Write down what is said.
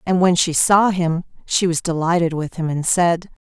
And when she saw him, she was delighted with him and said,